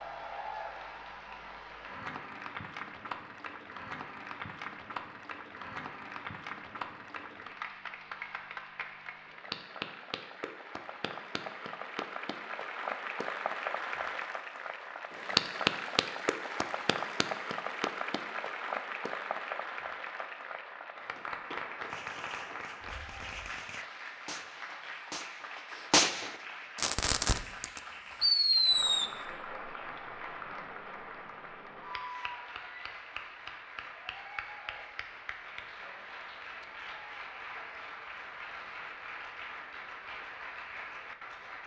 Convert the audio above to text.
(no speech)